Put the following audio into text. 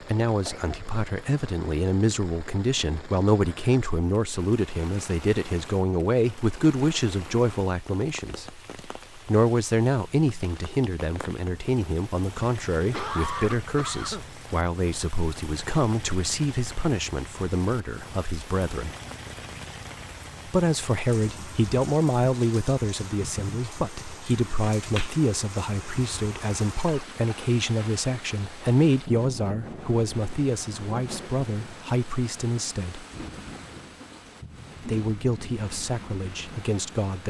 And now was Antipater evidently in a miserable condition, while nobody came to him nor saluted him as they did at his going away, with good wishes of joyful acclamations. Nor was there now anything to hinder them from entertaining him, on the contrary, with bitter curses, while they supposed he was come to receive his punishment for the murder of his brethren. But as for Herod, he dealt more mildly with others of the assembly, but he deprived Matthias of the high priesthood, as in part an occasion of this action, and made Joazar, who was Matthias's wife's brother, high priest in his stead. They were guilty of sacrilege against God, that